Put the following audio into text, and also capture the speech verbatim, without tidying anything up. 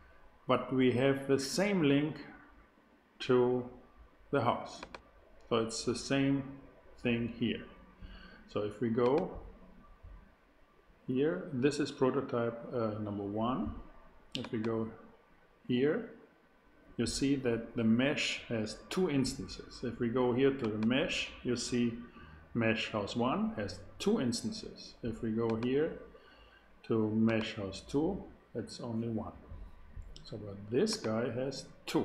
but we have the same link to the house. So it's the same thing here. So if we go here, this is prototype uh, number one. If we go here, you see that the mesh has two instances. If we go here to the mesh, you see mesh house one has two instances. If we go here to mesh house two, it's only one. So but this guy has two.